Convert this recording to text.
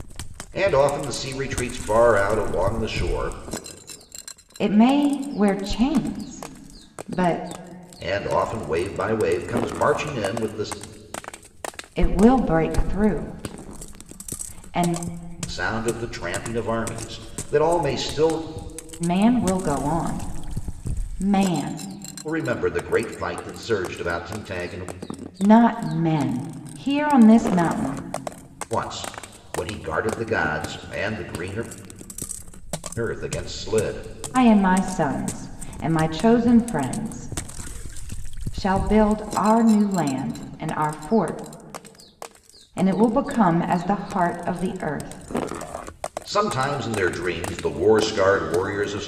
And often the sea retreats far out along the shore. It may wear chains, but... And often wave by wave comes marching in with this... It will break through. And... sound of the tramping of armies, that all may still... Man will go on. Man. Remember the great fight that surged about Tintaggon. Not men. Here on this mountain. Once, when he guarded the gods and the greener earth against Slid. I and my sons, and my chosen friends, shall build our new land and our fort, and it will become as the heart of the earth. Sometimes in their dreams, the war-scarred warriors of